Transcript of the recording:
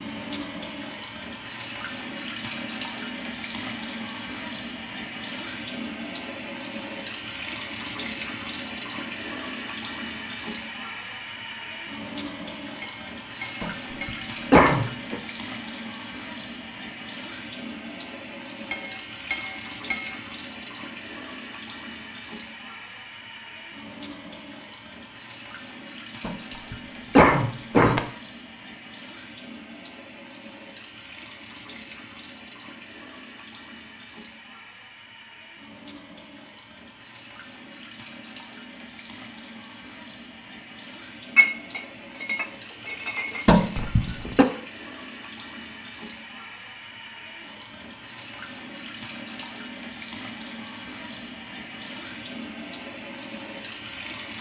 (no speech)